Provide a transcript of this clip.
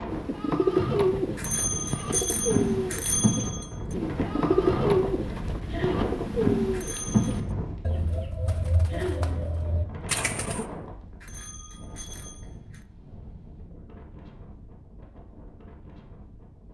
(no speech)